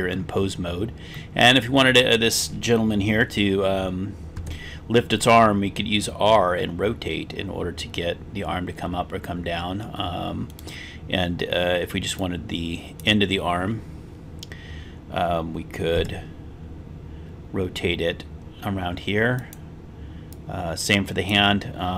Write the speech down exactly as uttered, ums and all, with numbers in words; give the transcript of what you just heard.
in pose mode. And if you wanted uh, this gentleman here to um, lift its arm, you could use R and rotate in order to get the arm to come up or come down. Um, and uh, if we just wanted the end of the arm, um, we could rotate it around here. Uh, same for the hand. Um,